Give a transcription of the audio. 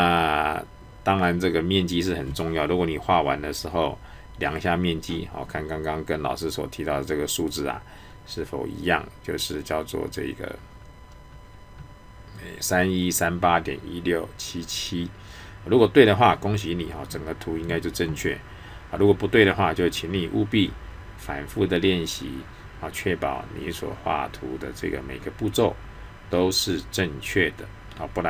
当然这个面积是很重要，如果你画完的时候量一下面积，看刚刚跟老师所提到的这个数字啊是否一样，就是叫做这个3138.1677。如果对的话，恭喜你整个图应该就正确如果不对的话，就请你务必反复的练习确保你所画图的这个每个步骤都是正确的不然